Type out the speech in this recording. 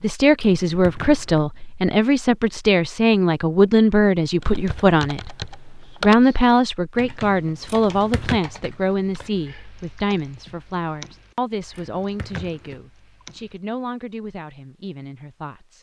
The staircases were of crystal, and every separate stair sang like a woodland bird as you put your foot on it. Round the palace were great gardens full of all the plants that grow in the sea, with diamonds for flowers. All this was owing to Jegu. She could no longer do without him, even in her thoughts.